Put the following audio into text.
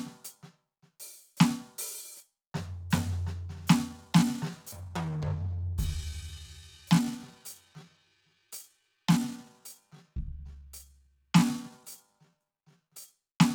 (no speech)